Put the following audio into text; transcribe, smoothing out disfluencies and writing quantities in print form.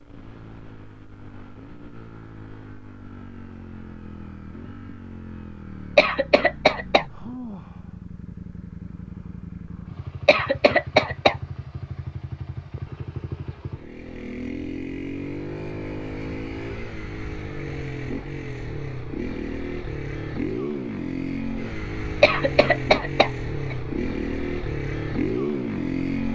(no speech)